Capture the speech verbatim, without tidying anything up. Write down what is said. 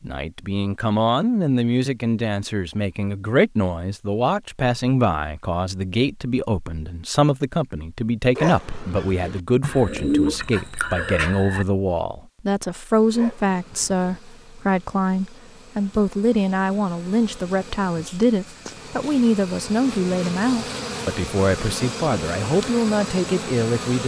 Night being come on, and the music and dancers making a great noise, the watch passing by caused the gate to be opened and some of the company to be taken up, but we had the good fortune to escape by getting over the wall. That's a frozen fact, sir, cried Klein, and both Liddy and I want to lynch the reptile as did it, but we neither of us know who laid him out. But before I proceed farther, I hope you will not take it ill if we